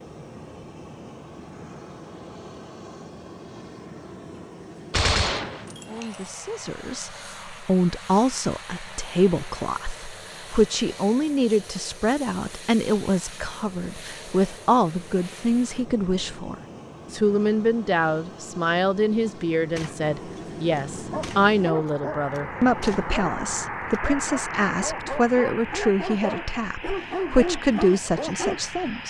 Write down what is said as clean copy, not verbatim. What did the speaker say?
And the scissors owned also a tablecloth, which he only needed to spread out, and it was covered with all the good things he could wish for. Suleiman bin Daud smiled in his beard and said, "Yes, I know, little brother." Up to the palace, the princess asked whether it were true he had a tap, which could do such and such things.